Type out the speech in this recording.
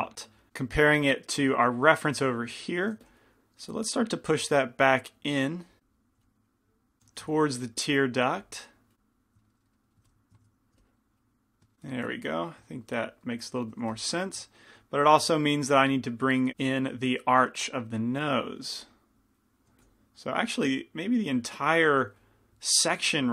comparing it to our reference over here. So let's start to push that back in towards the tear duct. There we go. I think that makes a little bit more sense. But it also means that I need to bring in the arch of the nose. So actually, maybe the entire section